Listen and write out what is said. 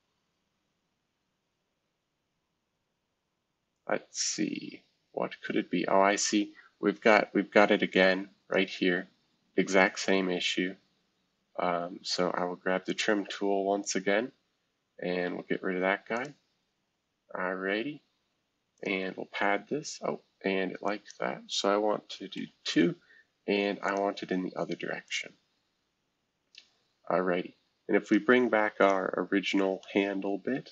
Let's see, what could it be? Oh, I see. We've got it again right here. Exact same issue. So I will grab the trim tool once again, and we'll get rid of that guy. Alrighty, and we'll pad this. Oh, and it likes that. So I want to do 2, and I want it in the other direction. Alrighty, and if we bring back our original handle bit,